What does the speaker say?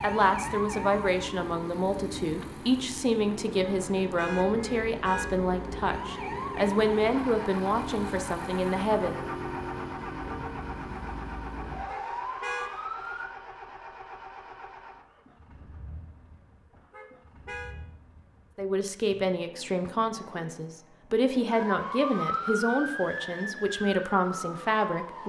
At last there was a vibration among the multitude, each seeming to give his neighbor a momentary aspen-like touch, as when men who have been watching for something in the heaven they would escape any extreme consequences. But if he had not given it, his own fortunes, which made a promising fabric,